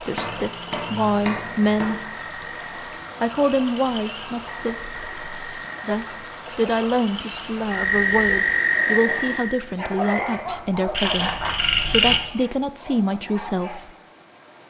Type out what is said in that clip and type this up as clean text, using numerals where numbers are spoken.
They're stiff, wise men. I call them wise, not stiff. Thus did I learn to slur over words. You will see how differently I act in their presence, so that they cannot see my true self.